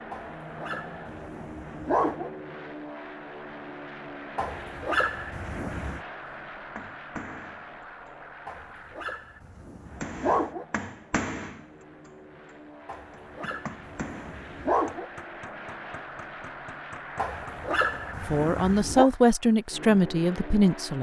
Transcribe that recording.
On the southwestern extremity of the peninsula.